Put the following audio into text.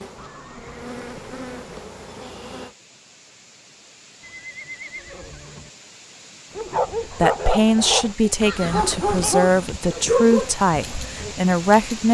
that pains should be taken to preserve the true type in a recognition